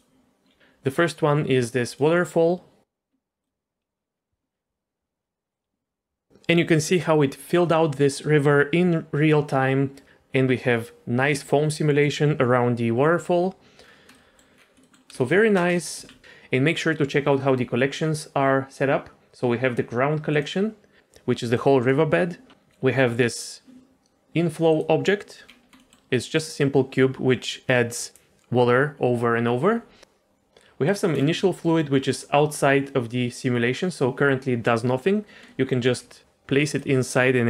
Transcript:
The first one is this waterfall. And you can see how it filled out this river in real time. And we have nice foam simulation around the waterfall. So very nice. And make sure to check out how the collections are set up. So we have the ground collection, which is the whole riverbed. We have this inflow object. It's just a simple cube which adds water over and over. We have some initial fluid which is outside of the simulation, so currently it does nothing. You can just place it inside and